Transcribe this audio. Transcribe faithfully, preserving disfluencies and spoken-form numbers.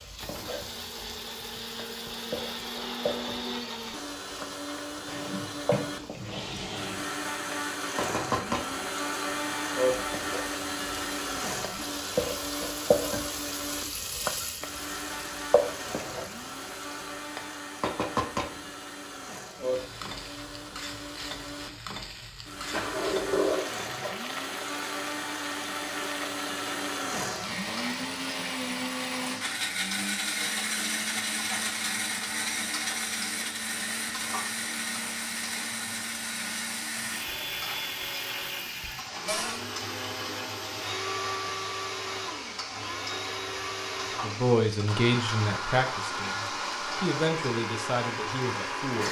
The boys engaged in that practice game. He eventually decided that he was a fool.